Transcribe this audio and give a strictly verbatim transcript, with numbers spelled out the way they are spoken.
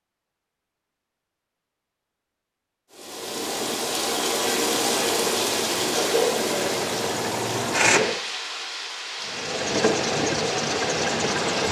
(no speech)